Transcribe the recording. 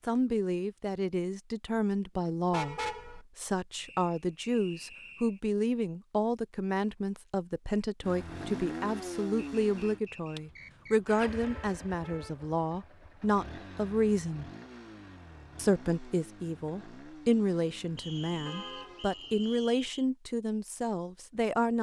Some believe that it is determined by law. Such are the Jews, who, believing all the commandments of the Pentateuch to be absolutely obligatory, regard them as matters of law, not of reason. Serpent is evil in relation to man, but in relation to themselves they are not.